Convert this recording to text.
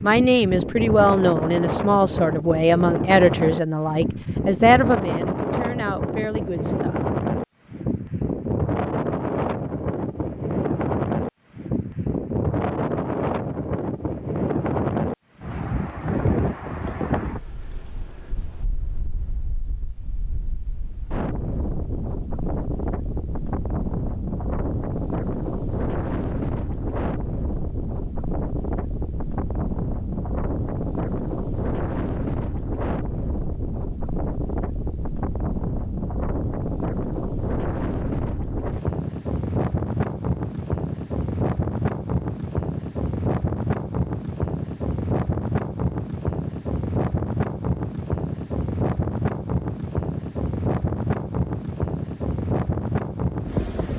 My name is pretty well known in a small sort of way among editors and the like as that of a man who can turn out fairly good stuff.